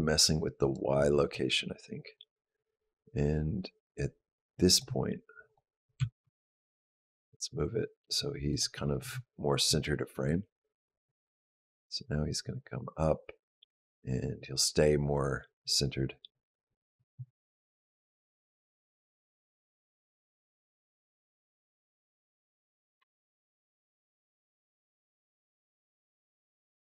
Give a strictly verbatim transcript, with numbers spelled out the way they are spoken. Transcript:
messing with the Y location, I think. And at this point, let's move it so he's kind of more centered of frame. So now he's going to come up and he'll stay more centered.